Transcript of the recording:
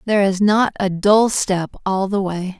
There is not a dull step all the way.